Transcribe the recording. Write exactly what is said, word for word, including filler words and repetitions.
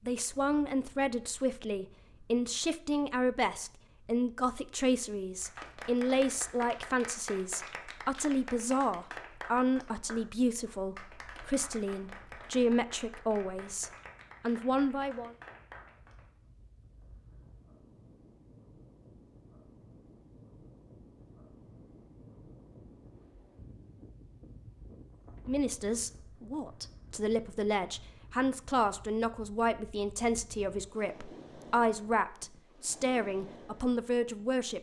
They swung and threaded swiftly, in shifting arabesque, in Gothic traceries, in lace-like fantasies, utterly bizarre, unutterly beautiful, crystalline, geometric always. And one by one... Ministers, what? To the lip of the ledge, hands clasped and knuckles white with the intensity of his grip, eyes rapt, staring upon the verge of worship